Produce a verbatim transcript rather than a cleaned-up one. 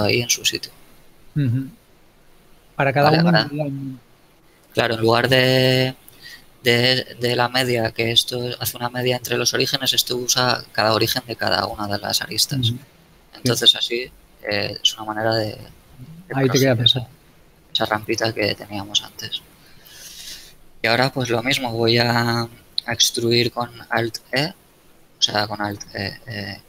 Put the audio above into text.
ahí en su sitio. Uh-huh. Para cada vale, uno. Para, claro, en lugar de, de, de la media, que esto hace una media entre los orígenes, esto usa cada origen de cada una de las aristas. Uh-huh. Entonces sí. así eh, es una manera de, de ahí te queda esa, esa rampita que teníamos antes. Y ahora pues lo mismo, voy a, a extruir con Alt E, o sea con Alt E, eh,